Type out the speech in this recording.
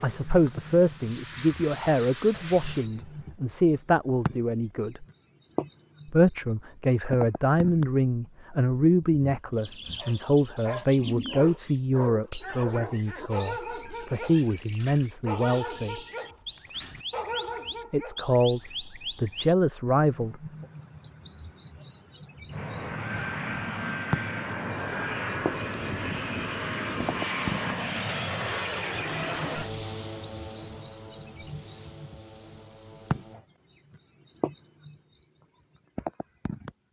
I suppose the first thing is to give your hair a good washing and see if that will do any good." Bertram gave her a diamond ring and a ruby necklace and told her they would go to Europe for a wedding tour, for he was immensely wealthy. It's called The Jealous Rival.